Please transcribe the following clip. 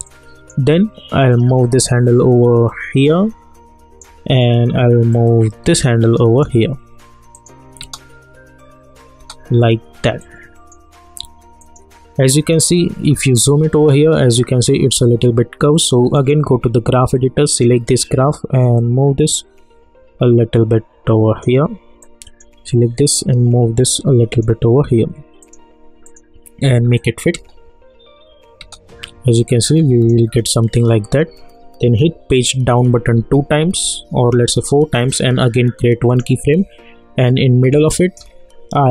Then I'll move this handle over here, and I'll move this handle over here like that. As you can see, if you zoom it over here, as you can see, it's a little bit curved. So again, go to the graph editor, select this graph and move this a little bit over here. Select this and move this a little bit over here and make it fit. As you can see, we will get something like that. Then hit page down button 2 times, or let's say 4 times, and again create one keyframe, and in middle of it I